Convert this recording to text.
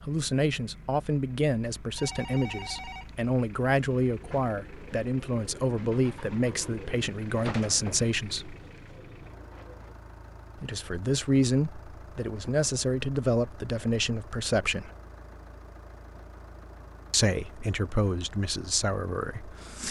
Hallucinations often begin as persistent images and only gradually acquire that influence over belief that makes the patient regard them as sensations. It is for this reason that it was necessary to develop the definition of perception. Say, interposed Mrs. Sowerbury.